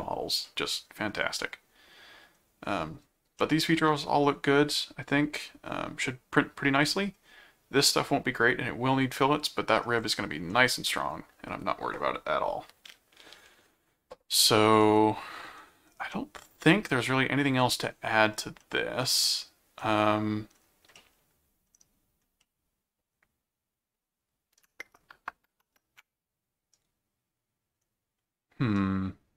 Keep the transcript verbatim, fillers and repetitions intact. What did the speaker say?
bottles. Just fantastic. Um, but these features all look good, I think. Um, should print pretty nicely. This stuff won't be great, and it will need fillets, but that rib is going to be nice and strong, and I'm not worried about it at all. So, I don't think there's really anything else to add to this. Um, hmm.